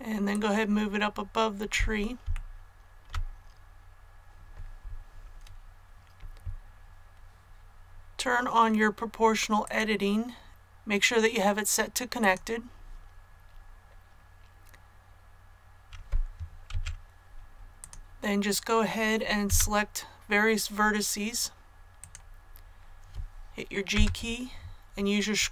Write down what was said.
And then go ahead and move it up above the tree. Turn on your proportional editing. Make sure that you have it set to connected. Then just go ahead and select various vertices. Hit your G key and use your